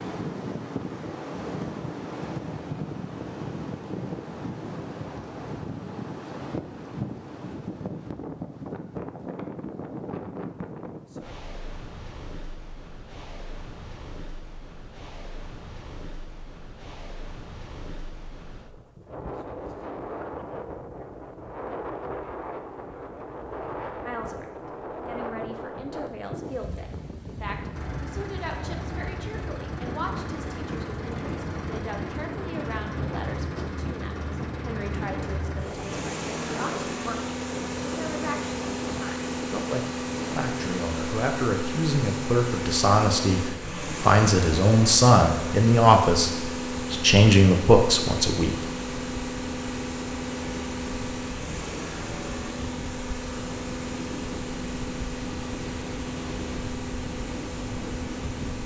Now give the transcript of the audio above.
Miles grinned, getting ready for Intervale's field day. In fact, he sorted out chips very cheerfully and watched his teachers with interest as they dug carefully around the letters between 2 nuts. Henry tried to explain to his friend that he ought to be working, but there was actually no time. But like the factory owner who, after accusing a clerk of dishonesty, finds that his own son in the office is changing the books once a week.